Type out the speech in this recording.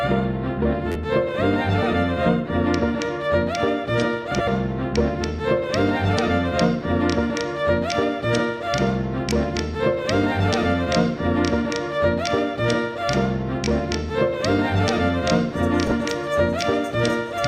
(no speech)